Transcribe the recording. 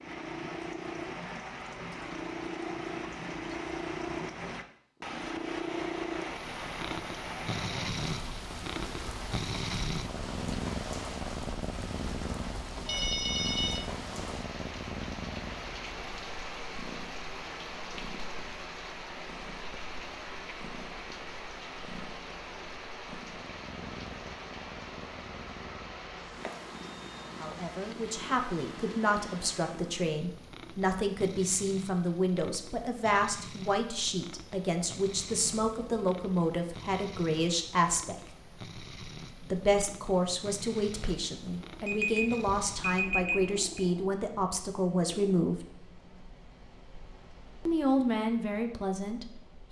Which happily could not obstruct the train. Nothing could be seen from the windows but a vast white sheet against which the smoke of the locomotive had a grayish aspect. The best course was to wait patiently and regain the lost time by greater speed when the obstacle was removed. The old man very pleasant.